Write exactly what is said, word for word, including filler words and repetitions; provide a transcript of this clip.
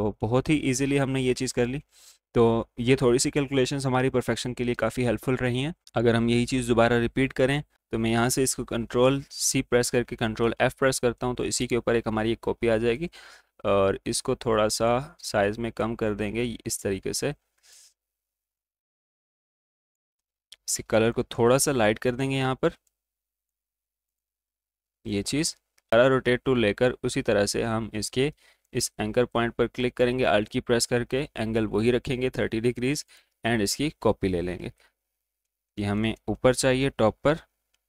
तो बहुत ही ईजिली हमने ये चीज़ कर ली। तो ये थोड़ी सी कैलकुलेशंस हमारी परफेक्शन के लिए काफ़ी हेल्पफुल रही हैं। अगर हम यही चीज़ दोबारा रिपीट करें तो मैं यहाँ से इसको कंट्रोल सी प्रेस करके कंट्रोल एफ़ प्रेस करता हूँ, तो इसी के ऊपर एक हमारी एक कॉपी आ जाएगी और इसको थोड़ा सा साइज़ में कम कर देंगे इस तरीके से। इसी कलर को थोड़ा सा लाइट कर देंगे यहाँ पर, ये चीज़ सारा रोटेट टूल लेकर उसी तरह से हम इसके इस एंकर पॉइंट पर क्लिक करेंगे, अल्ट की प्रेस करके एंगल वही रखेंगे थर्टी डिग्रीज एंड इसकी कॉपी ले लेंगे। ये हमें ऊपर चाहिए टॉप पर,